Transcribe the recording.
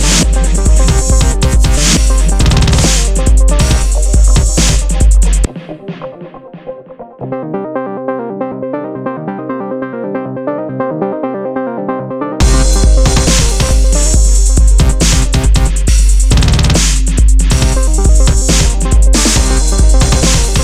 (no speech)